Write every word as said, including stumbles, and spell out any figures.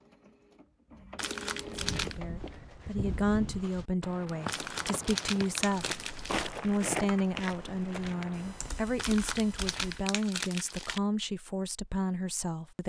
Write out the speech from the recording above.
But he had gone to the open doorway to speak to Yusuf and was standing out under the awning. Every instinct was rebelling against the calm she forced upon herself with